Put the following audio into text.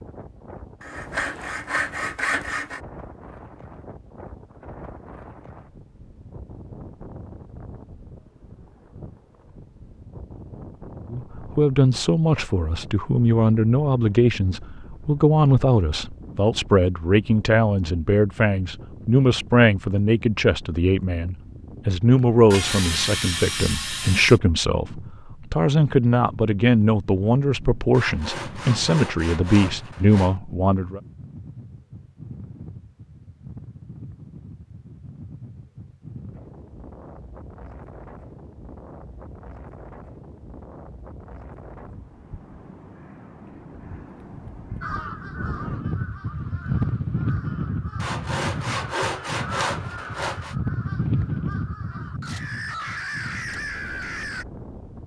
who have done so much for us, to whom you are under no obligations, will go on without us. Outspread, raking talons and bared fangs, Numa sprang for the naked chest of the ape-man. As Numa rose from his second victim and shook himself, Tarzan could not but again note the wondrous proportions and symmetry of the beast. Numa wandered